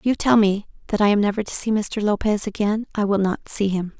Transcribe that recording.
You tell me that I am never to see Mr. Lopez again. I will not see him.